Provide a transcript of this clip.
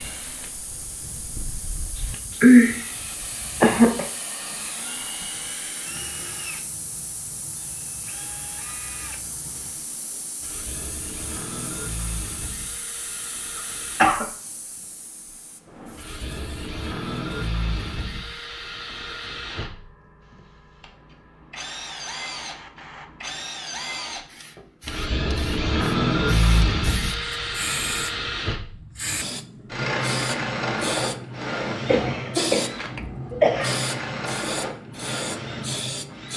(no speech)